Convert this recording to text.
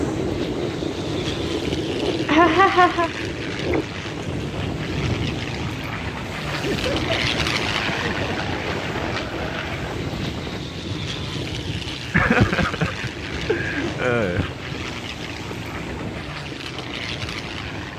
(no speech)